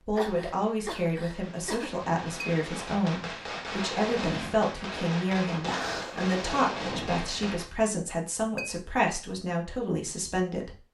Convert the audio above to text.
Boldwood always carried with him a social atmosphere of his own, which everybody felt who came near him, and the talk which Bathsheba's presence had somewhat suppressed was now totally suspended.